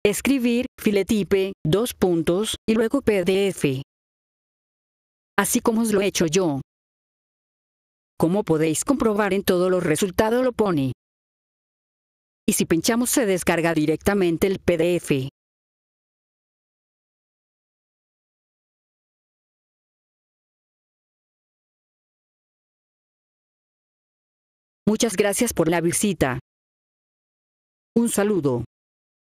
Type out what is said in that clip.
Escribir, filetipe, y luego PDF. Así como os lo he hecho yo. Como podéis comprobar, en todos los resultados lo pone. Y si pinchamos se descarga directamente el PDF. Muchas gracias por la visita. Un saludo.